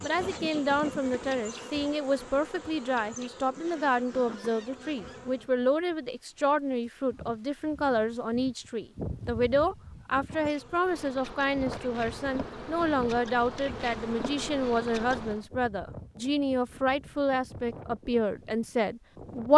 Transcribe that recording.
But as he came down from the terrace, seeing it was perfectly dry, he stopped in the garden to observe the trees, which were loaded with extraordinary fruit of different colors on each tree. The widow, after his promises of kindness to her son, no longer doubted that the magician was her husband's brother. The genie of frightful aspect appeared and said, "What